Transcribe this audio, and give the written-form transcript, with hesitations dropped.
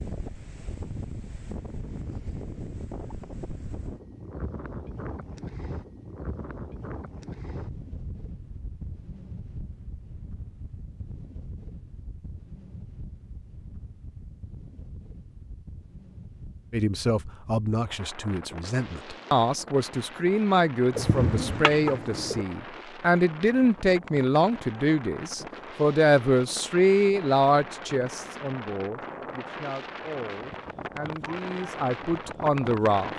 Made himself obnoxious to its resentment. Task was to screen my goods from the spray of the sea, and it didn't take me long to do this, for there were 3 large chests on board, which held all, and these I put on the raft.